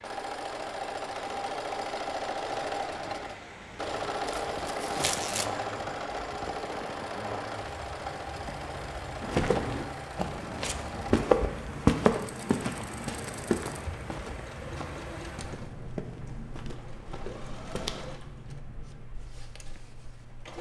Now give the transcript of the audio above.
(no speech)